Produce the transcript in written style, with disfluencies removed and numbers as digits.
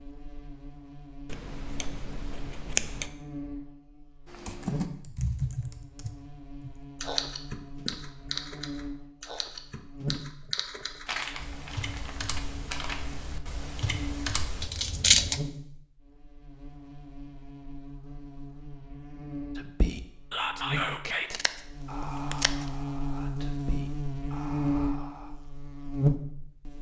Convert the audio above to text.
To be. Lads, are you okay? To be.